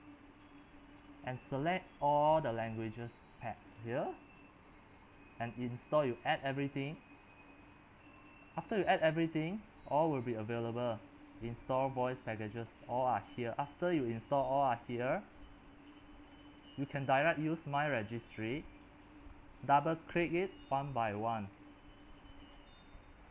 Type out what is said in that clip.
and select all the languages packs here and install. You add everything. After you add everything, all will be available. Install voice packages, all are here. After you install all are here, you can direct use my registry. Double click it one by one.